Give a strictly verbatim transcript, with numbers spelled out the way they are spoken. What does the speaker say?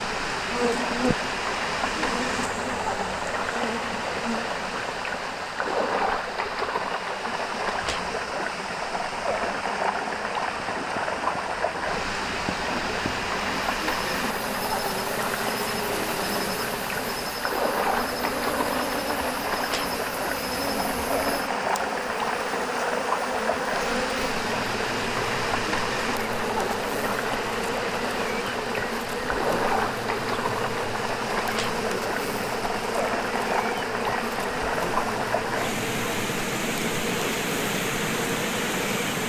(no speech)